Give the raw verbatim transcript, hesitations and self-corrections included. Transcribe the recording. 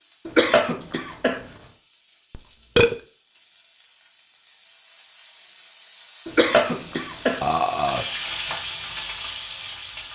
uh,